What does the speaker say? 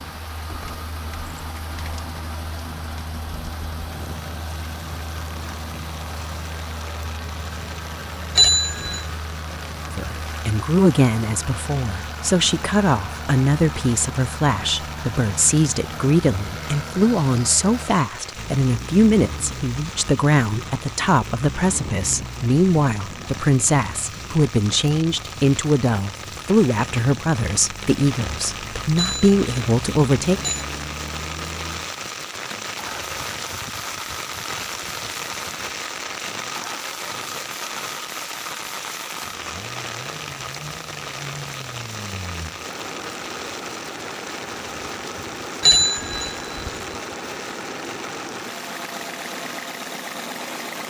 And grew again as before. So she cut off another piece of her flesh. The bird seized it greedily and flew on so fast that in a few minutes he reached the ground at the top of the precipice. Meanwhile, the princess, who had been changed into a dove, flew after her brothers, the eagles, but not being able to overtake them.